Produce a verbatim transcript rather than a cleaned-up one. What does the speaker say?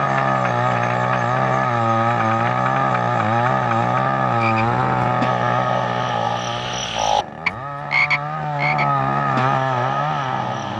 (no speech)